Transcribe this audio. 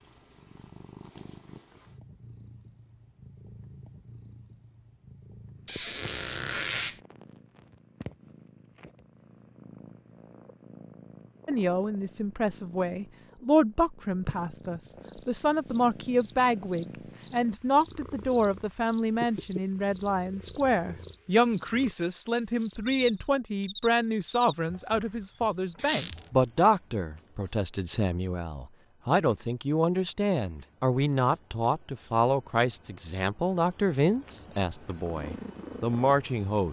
In this impressive way, Lord Buckram passed us, the son of the Marquis of Bagwig, and knocked at the door of the family mansion in Red Lion Square. Young Croesus lent him 23 brand-new sovereigns out of his father's bank. But, Doctor, protested Samuel, I don't think you understand. Are we not taught to follow Christ's example, Dr. Vince? Asked the boy. The marching host